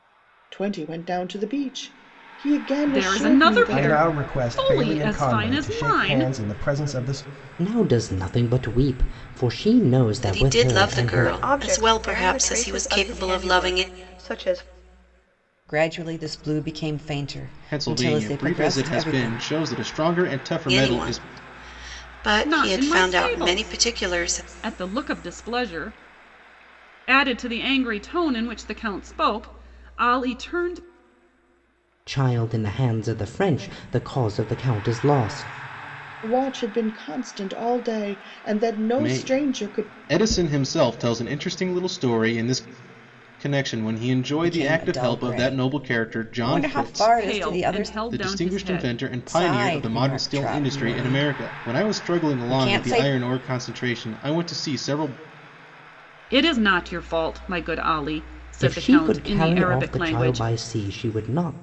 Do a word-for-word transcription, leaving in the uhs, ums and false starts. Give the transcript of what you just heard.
Twenty went down to the beach. He again was There is another pair, I now request fully as fine as to shake mine. Hands in the presence of this. Now does nothing but weep, for she knows that but with he did her love the girl, as well perhaps as he was capable of loving it. Such as Gradually this blue became fainter. Pennsylvania, brief as it has been, shows that a stronger and tougher Anyone. metal is... But Not he had found out many particulars. At the look of displeasure, added to the angry tone in which the Count spoke, Ali turned... Child, in the hands of the French, the cause of the Count is lost. The watch had been constant all day, and that no May. stranger could... Edison himself tells an interesting little story in this connection when he enjoyed the active help of that noble character, John Fritz, the, the distinguished inventor and pioneer of the modern steel industry in America. When I was struggling along with the iron ore concentration, I went to see several... It is not your fault, my good Ali, said the Count in the Arabic language. If she could carry off the child by sea, she would not